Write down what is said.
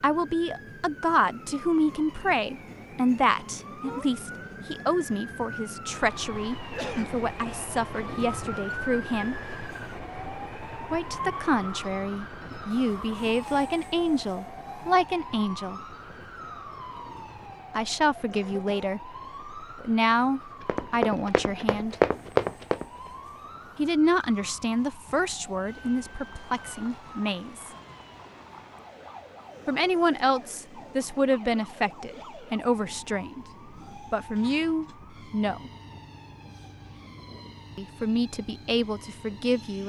I will be a god to whom he can pray, and that, at least, he owes me for his treachery and for what I suffered yesterday through him. Quite the contrary. You behaved like an angel. Like an angel. I shall forgive you later, but now I don't want your hand. He did not understand the first word in this perplexing maze. From anyone else, this would have been affected and overstrained. But from you, no. For me to be able to forgive you